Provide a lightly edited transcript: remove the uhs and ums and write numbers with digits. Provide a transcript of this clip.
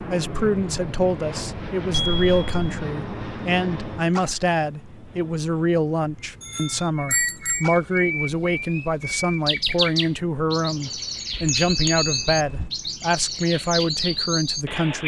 As Prudence had told us, it was the real country, and, I must add, it was a real lunch. In summer, Marguerite was awakened by the sunlight pouring into her room, and jumping out of bed, asked me if I would take her into the country